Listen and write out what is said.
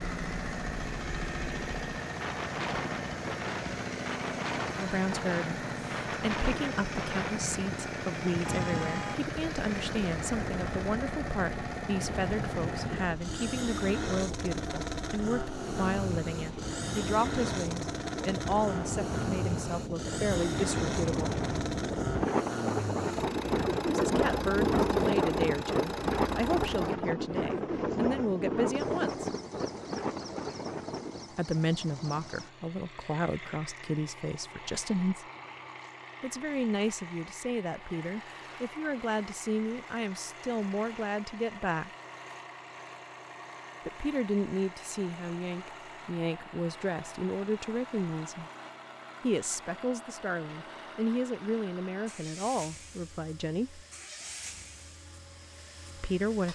Brown's garden, and picking up the countless seeds of weeds everywhere, he began to understand something of the wonderful part these feathered folks have in keeping the great world beautiful and worthwhile living in. He dropped his wings, and all in a second made himself look fairly disreputable. Mrs. Catbird will delay a day or two. I hope she'll get here today, and then we'll get busy at once. At the mention of Mocker, a little cloud crossed Kitty's face for just an instant. It's very nice of you to say that, Peter. If you are glad to see me, I am still more glad to get back. But Peter didn't need to see how Yank was dressed in order to recognize him. He is Speckles the Starling, and he isn't really an American at all, replied Jenny. Peter would have